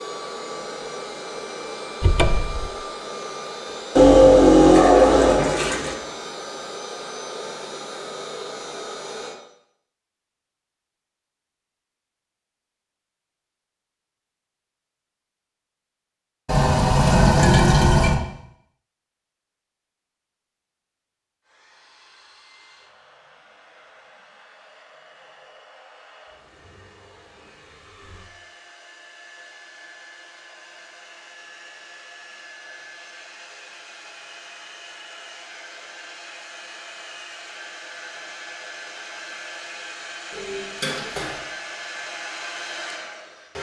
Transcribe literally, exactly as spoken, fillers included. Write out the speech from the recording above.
(no speech)